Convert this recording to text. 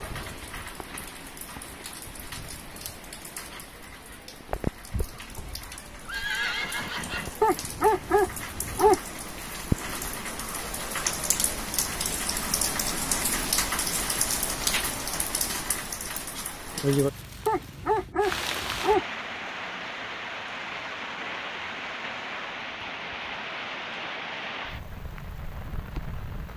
(no speech)